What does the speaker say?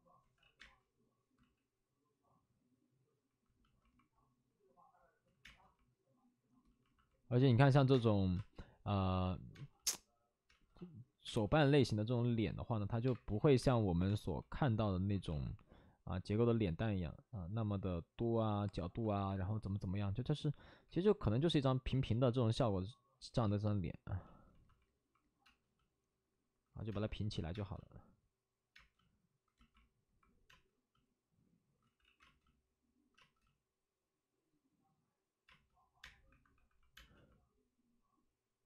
而且你看，像这种手办类型的这种脸的话呢，它就不会像我们所看到的那种结构的脸蛋一样那么的多啊，角度啊，然后怎么样，就这是其实就可能就是一张平平的这种效果这样的这张脸就把它平起来就好了。